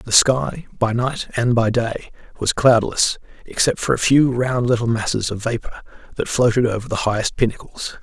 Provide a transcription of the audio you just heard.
The sky, by night and by day, was cloudless, except for a few round little masses of vapour that floated over the highest pinnacles.